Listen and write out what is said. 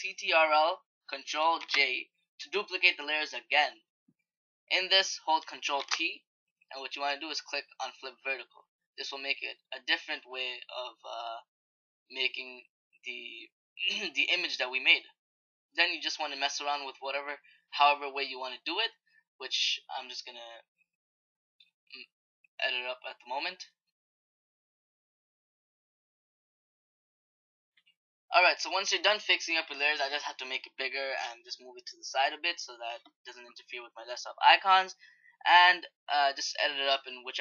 CTRL Control J to duplicate the layers again. In this, hold Control T, and what you want to do is click on Flip Vertical. This will make it a different way of making the image that we made. Then you just want to mess around with however way you want to do it, which I'm just gonna edit up at the moment. Alright, so once you're done fixing up your layers, I just have to make it bigger and just move it to the side a bit so that it doesn't interfere with my desktop icons, and just edit it up in whichever